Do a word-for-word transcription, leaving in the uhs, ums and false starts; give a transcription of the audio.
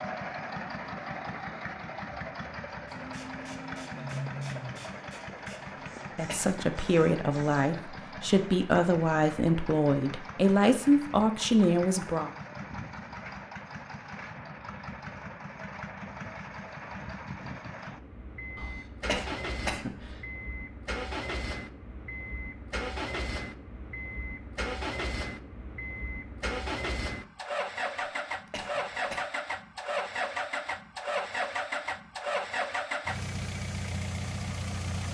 At such a period of life should be otherwise employed. A licensed auctioneer was brought.